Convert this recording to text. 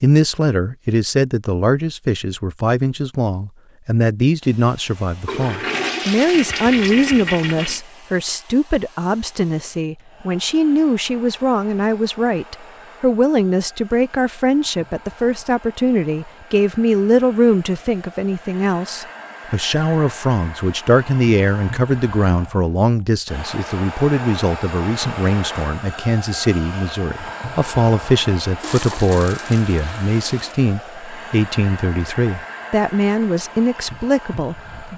In this letter, it is said that the largest fishes were 5 inches long, and that these did not survive the fall. Mary's unreasonableness, her stupid obstinacy, when she knew she was wrong and I was right, her willingness to break our friendship at the first opportunity, gave me little room to think of anything else. A shower of frogs which darkened the air and covered the ground for a long distance is the reported result of a recent rainstorm at Kansas City, Missouri. A fall of fishes at Futtehpore, India, May 16, 1833. That man was inexplicable,